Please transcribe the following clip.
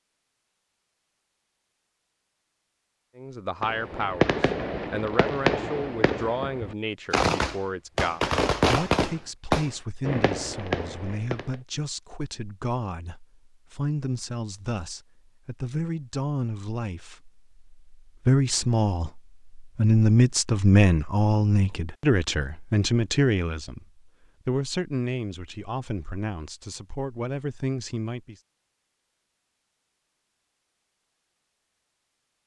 Of the higher powers, and the reverential withdrawing of nature before its God. What takes place within these souls when they have but just quitted God, find themselves thus, at the very dawn of life, very small, and in the midst of men all naked? Literature and to materialism. There were certain names which he often pronounced to support whatever things he might be